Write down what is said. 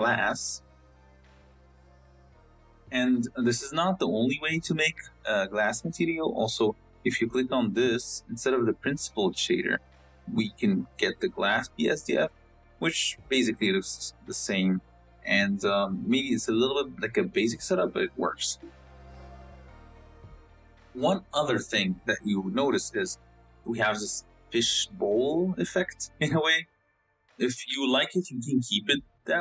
glass. And this is not the only way to make glass material. Also, if you click on this, instead of the principled shader, we can get the glass BSDF, which basically looks the same. And maybe it's a little bit like a basic setup, but it works. One other thing that you notice is we have this fish bowl effect in a way. If you like it, you can keep it